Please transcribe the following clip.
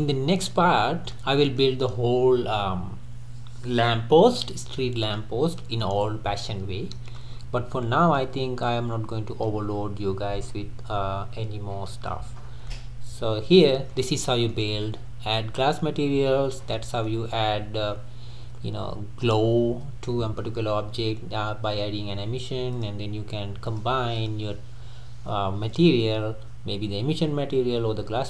In the next part, I will build the whole street lamp post in old fashioned way. But for now, I think I am not going to overload you guys with any more stuff. So here, this is how you build. Add glass materials. That's how you add glow to a particular object by adding an emission, and then you can combine your material, maybe the emission material or the glass